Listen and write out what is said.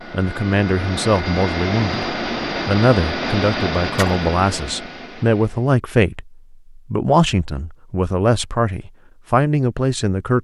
and the commander himself mortally wounded. Another, conducted by Colonel Belassus, met with a like fate. But Washington, with a less party, finding a place in the Kirk